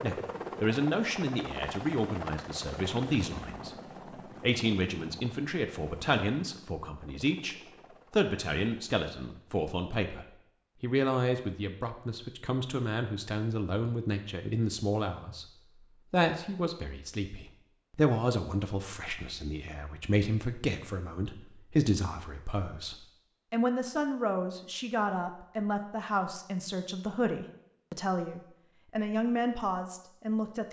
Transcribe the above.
Now, there is a notion in the air to reorganise the service on these lines. 18 regiments infantry at 4 battalions, 4 companies each. 3rd Battalion, skeleton, 4th on paper. He realised, with the abruptness which comes to a man who stands alone with nature in the small hours, that he was very sleepy. There was a wonderful freshness in the air which made him forget for a moment his desire for repose. And when the sun rose, she got up and left the house in search of the hoodie, to tell you. And the young man paused and looked at